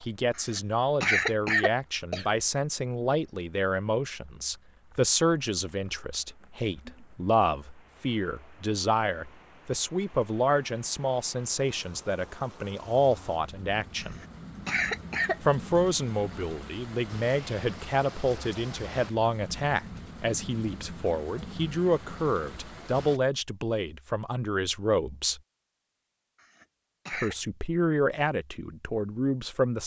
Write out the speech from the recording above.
He gets his knowledge of their reaction by sensing lightly their emotions, the surges of interest, hate, love, fear, desire, the sweep of large and small sensations that accompany all thought and action. From frozen mobility, Ligmagda had catapulted into headlong attack. As he leaped forward, he drew a curved, double-edged blade from under his robes. Her superior attitude toward Rubes from the